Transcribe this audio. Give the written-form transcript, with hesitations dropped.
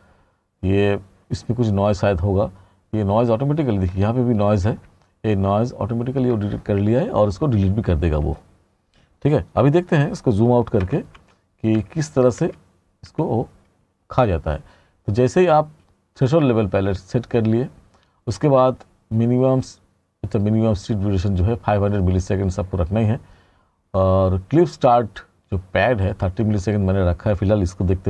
ये इसमें कुछ नॉइज़ शायद होगा, ये नॉइज़ ऑटोमेटिकली देखिए यहाँ पे भी नॉइज़ है, ये नॉइज़ ऑटोमेटिकली वो डिटेक्ट कर लिया है और इसको डिलीट भी कर देगा वो, ठीक है। अभी देखते हैं इसको जूम आउट करके कि किस तरह से इसको वो खा जाता है। तो जैसे ही आप थ्रेशोल्ड लेवल पहले सेट कर लिए, उसके बाद मिनिमम स्ट्रीट ड्यूरेशन जो है 500 मिलीसेकंड आपको रखना ही है। और क्लिप स्टार्ट जो पैड है 30 मिलीसेकंड मैंने रखा है फिलहाल, इसको देखते